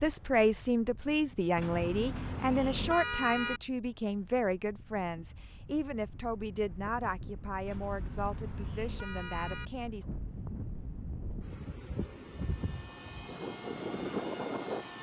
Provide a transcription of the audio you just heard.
This praise seemed to please the young lady, and in a short time the two became very good friends, even if Toby did not occupy a more exalted position than that of Candy.